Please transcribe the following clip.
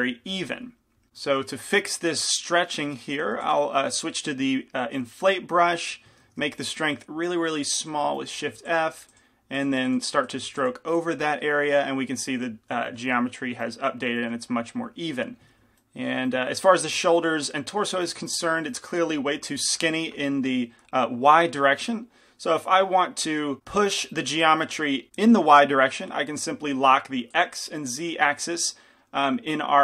very even. So to fix this stretching here, I'll switch to the inflate brush, make the strength really, really small with Shift F, and then start to stroke over that area, and we can see the geometry has updated and it's much more even. And as far as the shoulders and torso is concerned, it's clearly way too skinny in the Y direction. So if I want to push the geometry in the Y direction, I can simply lock the X and Z axis in our